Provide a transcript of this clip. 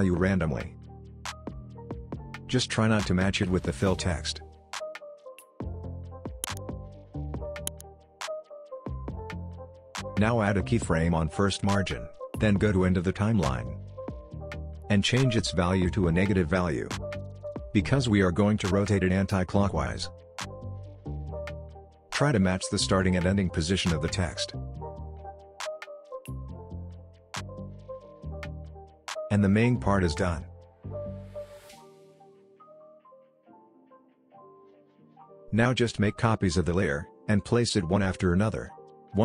you randomly. Just try not to match it with the fill text. Now add a keyframe on first margin, then go to end of the timeline and change its value to a negative value, because we are going to rotate it anti-clockwise. Try to match the starting and ending position of the text. And the main part is done. Now just make copies of the layer, and place it one after another.